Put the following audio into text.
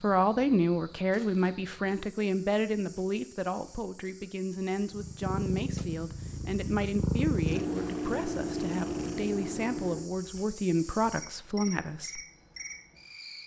For all they knew or cared, we might be frantically embedded in the belief that all poetry begins and ends with John Masefield, and it might infuriate or depress us to have a daily sample of Wordsworthian products flung at us.